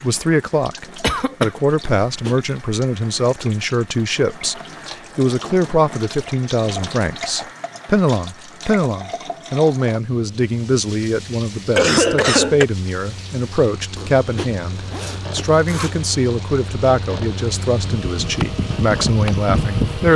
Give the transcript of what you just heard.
It was 3 o'clock. At 1:15, a merchant presented himself to insure 2 ships. It was a clear profit of 15,000 francs. Penelon! Penelon! An old man who was digging busily at one of the beds stuck his spade in the earth and approached, cap in hand, striving to conceal a quid of tobacco he had just thrust into his cheek. Maxime laughed, laughing.